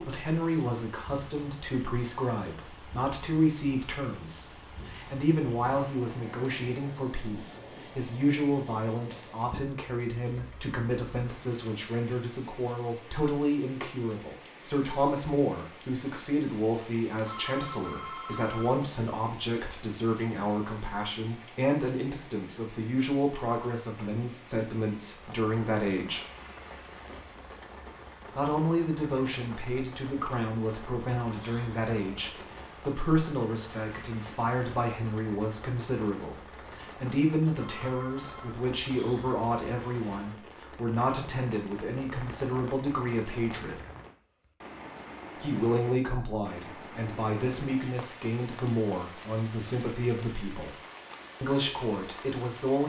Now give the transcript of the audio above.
But Henry was accustomed to prescribe, not to receive terms, and even while he was negotiating for peace, his usual violence often carried him to commit offenses which rendered the quarrel totally incurable. Sir Thomas More, who succeeded Wolsey as Chancellor, is at once an object deserving our compassion and an instance of the usual progress of men's sentiments during that age. Not only the devotion paid to the crown was profound during that age, the personal respect inspired by Henry was considerable, and even the terrors with which he overawed everyone were not attended with any considerable degree of hatred. He willingly complied, and by this meekness gained the more on the sympathy of the people. English court, it was solely